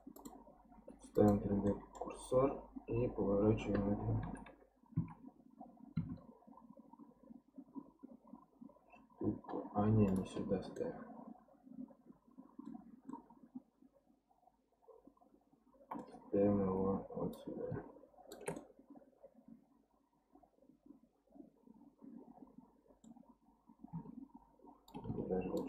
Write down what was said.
Ставим 3D курсор и поворачиваем один. А не сюда ставим. Ставим его вот сюда. Даже лучше.